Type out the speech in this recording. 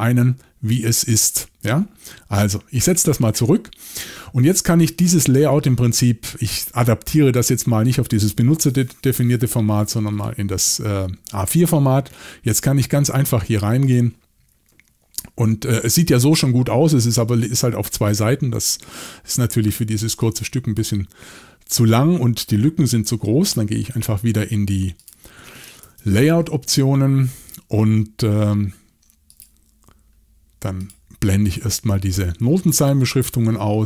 einen wie es ist. Ja? Also, ich setze das mal zurück und jetzt kann ich dieses Layout im Prinzip, ich adaptiere das jetzt mal nicht auf dieses benutzerdefinierte Format, sondern mal in das A4-Format. Jetzt kann ich ganz einfach hier reingehen. Und es sieht ja so schon gut aus, es ist halt auf 2 Seiten. Das ist natürlich für dieses kurze Stück ein bisschen zu lang und die Lücken sind zu groß. Dann gehe ich einfach wieder in die Layout-Optionen und dann blende ich erstmal diese Notenzeilenbeschriftungen aus.